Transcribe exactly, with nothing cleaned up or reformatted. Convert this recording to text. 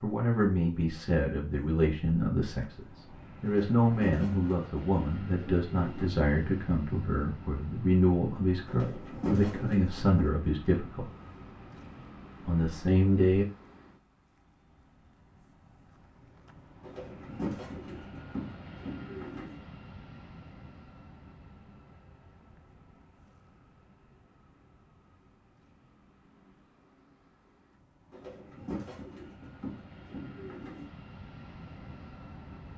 For whatever may be said of the relation of the sexes, there is no man who loves a woman that does not desire to come to her for the renewal of his courage, for the cutting asunder of his difficulties. On the same day